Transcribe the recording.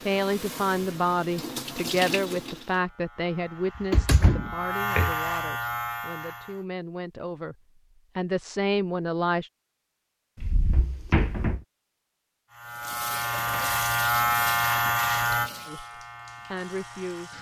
Failing to find the body, together with the fact that they had witnessed the parting of the waters when the two men went over, and the same when Elisha and refused.